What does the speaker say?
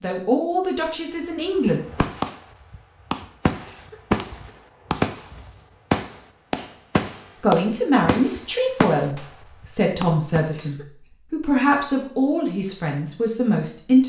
though all the duchesses in England going to marry Miss Trefoil, said Tom Surbiton, who perhaps of all his friends was the most